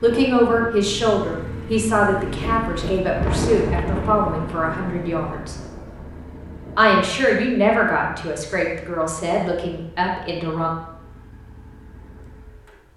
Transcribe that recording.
Looking over his shoulder, he saw that the Kaffirs gave up pursuit after following for 100 yards. "I am sure you never got into a scrape," the girl said, looking up into